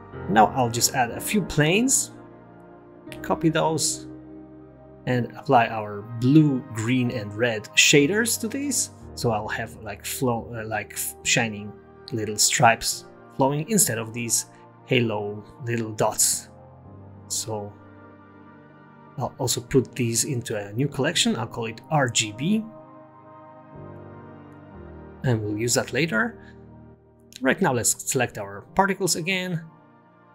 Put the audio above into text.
Now I'll just add a few planes, copy those, and apply our blue, green, and red shaders to these. So I'll have like shining little stripes flowing instead of these halo little dots. So I'll also put these into a new collection. I'll call it RGB, and we'll use that later. Right now, let's select our particles again,